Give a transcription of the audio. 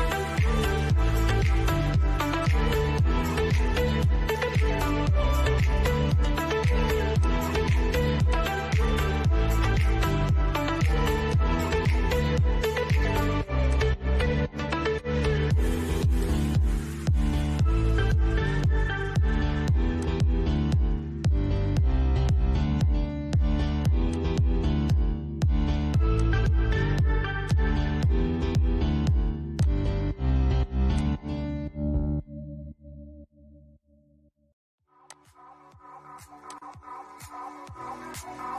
(no speech)